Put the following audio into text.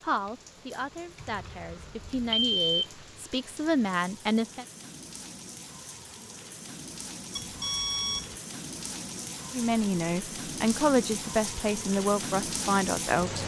Paul, the author of Satires, 1598, speaks of a man and his many, and college is the best place in the world for us to find ourselves.